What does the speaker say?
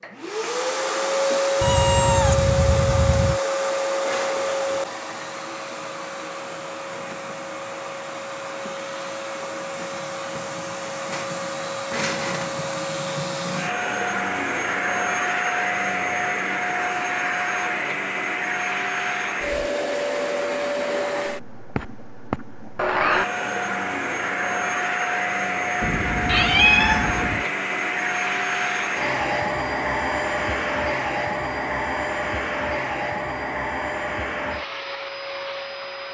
(no speech)